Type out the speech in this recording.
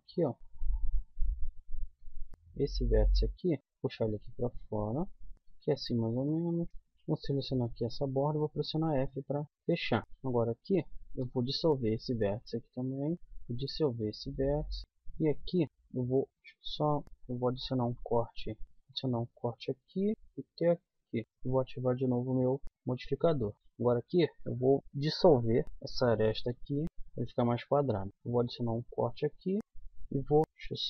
aqui, ó. Esse vértice aqui, puxar ele aqui para fora, aqui assim mais ou menos. Vou selecionar aqui essa borda, vou pressionar F para fechar. Agora aqui eu vou dissolver esse vértice aqui também, vou dissolver esse vértice e aqui eu vou adicionar um corte, aqui e até aqui. Eu vou ativar de novo o meu modificador. Agora aqui eu vou dissolver essa aresta aqui para ficar mais quadrado. Eu vou adicionar um corte aqui e vou